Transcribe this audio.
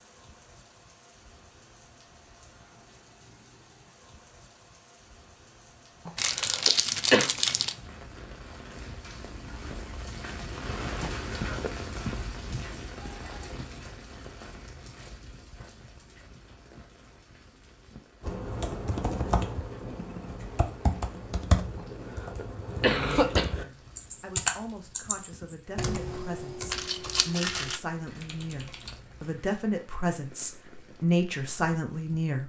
I was almost conscious of a definite presence, nature silently near. Of a definite presence, nature silently near.